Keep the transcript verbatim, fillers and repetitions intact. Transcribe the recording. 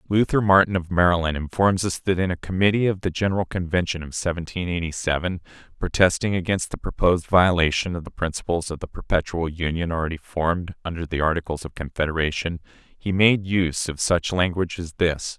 Luther Martin of Maryland informs us that in a committee of the General Convention of seventeen eighty-seven, protesting against the proposed violation of the principles of the perpetual union already formed under the Articles of Confederation, he made use of such language as this: